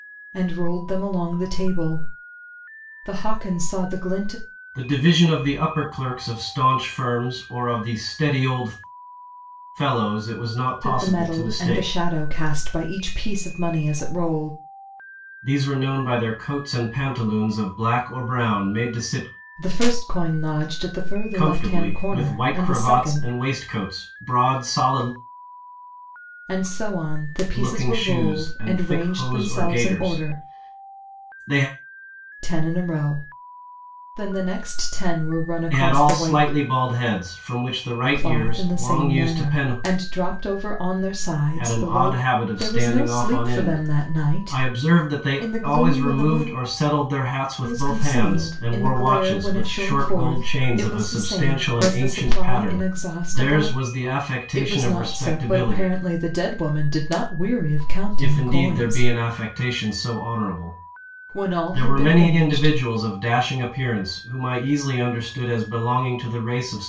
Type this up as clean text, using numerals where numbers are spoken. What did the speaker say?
and rolled them along the table. The Hocken saw the glint. The division of the upper clerks of staunch firms, or of the steady old fellows, it was not possible to mistake. And the shadow cast by each piece of money as it rolled. These were known by their coats and pantaloons of black or brown, made to sit the first coin lodged at the further left-hand corner, with white cravats and waistcoats, broad, solid, and so on. The pieces were rolled and ranged themselves in order. They had 10 in a row. Then the next 10 were run across the white. They had all slightly bald heads, from which the right ears, long used to pen, and dropped over on their sides. Had an odd habit of standing off on end. There was no sleep for them that night. I observed that they always removed or settled their hats with both hands, and wore watches with short gold chains of a substantial and ancient pattern. Theirs was the affectation of respectability. But apparently the dead woman did not weary of counting the coins. If indeed there be an affectation so honorable. There were many individuals of dashing appearance, whom I easily understood as belonging to the race of